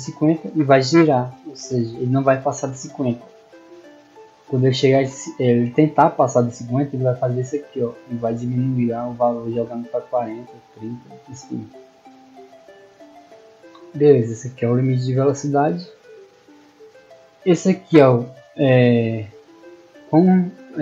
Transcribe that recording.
50 e vai girar, ou seja, ele não vai passar de 50. Quando ele tentar passar de 50, ele vai fazer isso aqui, ó, e vai diminuir o valor jogando para 40, 30, enfim. Beleza, esse aqui é o limite de velocidade. Esse aqui é o